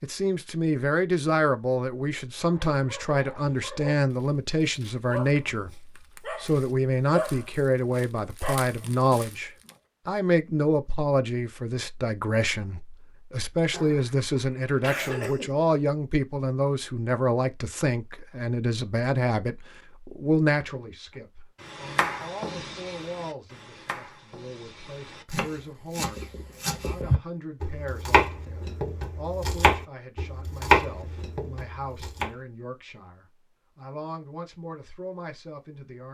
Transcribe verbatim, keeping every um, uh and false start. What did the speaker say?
It seems to me very desirable that we should sometimes try to understand the limitations of our nature, so that we may not be carried away by the pride of knowledge. I make no apology for this digression, especially as this is an introduction which all young people and those who never like to think, and it is a bad habit, will naturally skip. All the four walls of this vestibule were placed pairs of horns, about a hundred pairs altogether, all of which I had shot myself in my house there in Yorkshire. I longed once more to throw myself into the arms